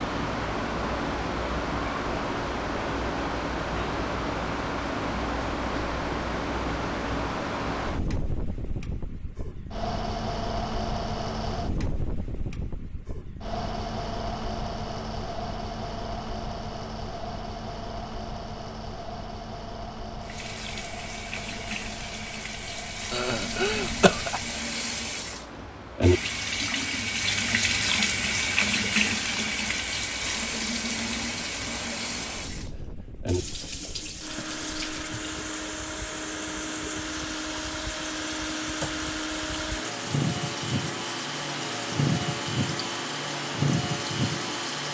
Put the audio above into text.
(no speech)